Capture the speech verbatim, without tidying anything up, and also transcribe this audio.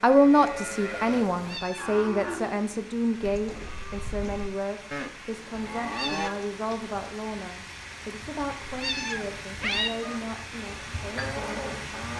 I will not deceive anyone by saying that Sir Ensor Doone gave, in so many words, his consent to my resolve about Lorna. It is about twenty years since my lady Marchioness